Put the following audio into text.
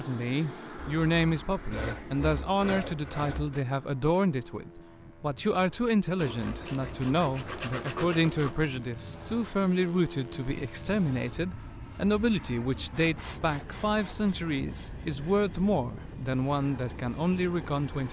Certainly, your name is popular and does honor to the title they have adorned it with. But you are too intelligent not to know that according to a prejudice too firmly rooted to be exterminated, a nobility which dates back 5 centuries is worth more than one that can only recon 20